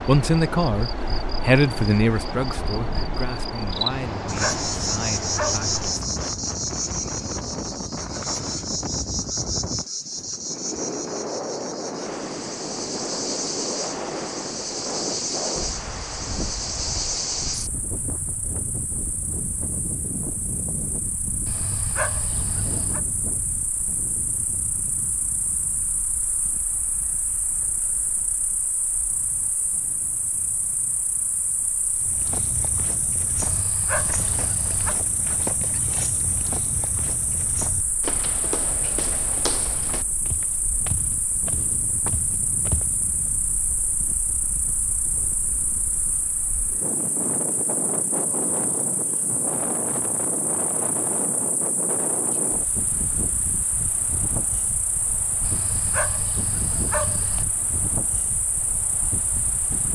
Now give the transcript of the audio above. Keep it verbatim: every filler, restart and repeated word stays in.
Once in the car, headed for the nearest drugstore, grasping wide ways side and